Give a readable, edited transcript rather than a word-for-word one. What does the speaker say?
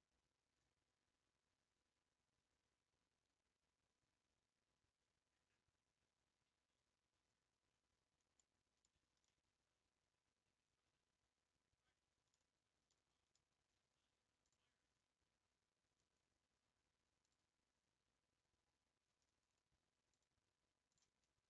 (no speech)